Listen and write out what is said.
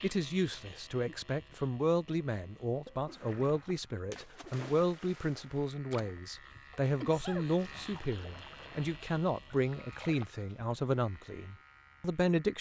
It is useless to expect from worldly men aught but a worldly spirit and worldly principles and ways. They have gotten naught superior, and you cannot bring a clean thing out of an unclean. The benediction